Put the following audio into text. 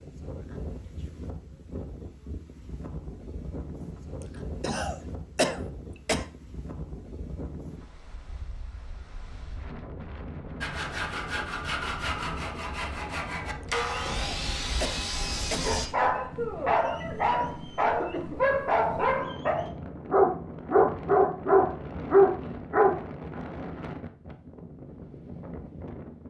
(no speech)